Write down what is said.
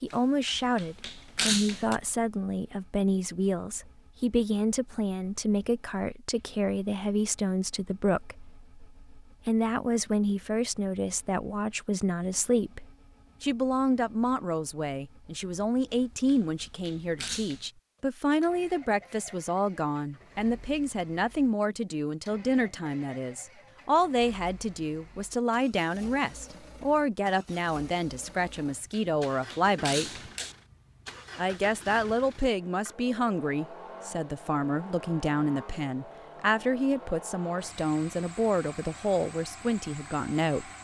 He almost shouted when he thought suddenly of Benny's wheels. He began to plan to make a cart to carry the heavy stones to the brook. And that was when he first noticed that Watch was not asleep. She belonged up Montrose way, and she was only 18 when she came here to teach. But finally the breakfast was all gone, and the pigs had nothing more to do until dinner time, that is. All they had to do was to lie down and rest, or get up now and then to scratch a mosquito or a fly bite. "I guess that little pig must be hungry," said the farmer, looking down in the pen, after he had put some more stones and a board over the hole where Squinty had gotten out.